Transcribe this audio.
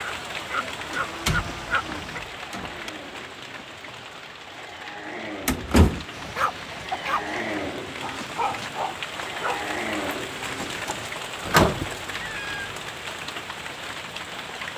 (no speech)